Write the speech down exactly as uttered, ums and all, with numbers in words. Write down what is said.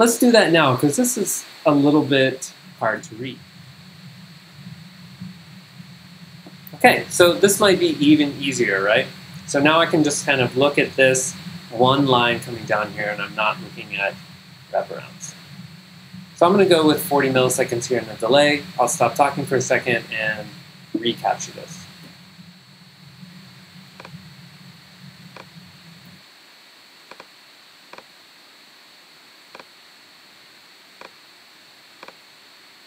Let's do that now, because this is a little bit hard to read. Okay, so this might be even easier, right? So now I can just kind of look at this one line coming down here, and I'm not looking at wraparounds. So I'm going to go with forty milliseconds here in the delay. I'll stop talking for a second and recapture this.